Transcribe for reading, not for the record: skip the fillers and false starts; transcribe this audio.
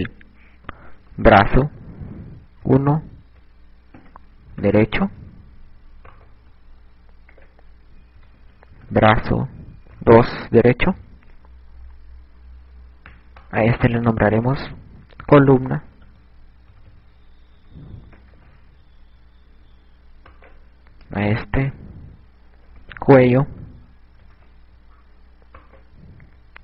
brazo 1 derecho, brazo 2 derecho, a este le nombraremos columna, a este cuello,